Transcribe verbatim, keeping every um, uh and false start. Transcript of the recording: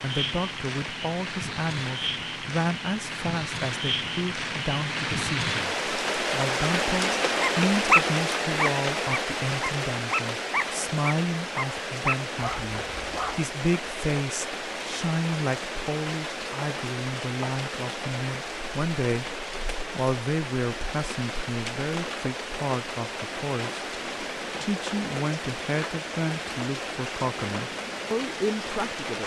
and the doctor with all his animals ran as fast as they could down to the seashore, while Dante leaned against the wall of the empty dungeon, smiling at them happily, his big face shining like polished ivory in the light of the moon. One day, while they were passing through a very thick part of the forest, Chi-Chi went ahead of them to look for Coconut. So impracticable.